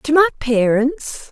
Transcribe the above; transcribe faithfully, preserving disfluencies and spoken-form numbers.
To my parents?